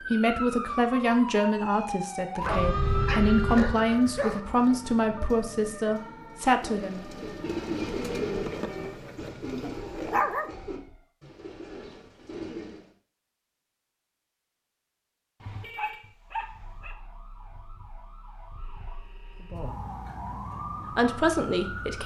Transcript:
He met with a clever young German artist at the Cape, and in compliance with a promise to my poor sister, said to him, and presently it